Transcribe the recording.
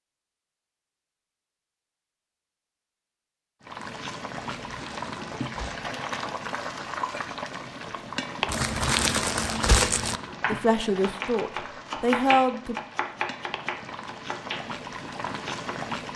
The flash of this thought, they held the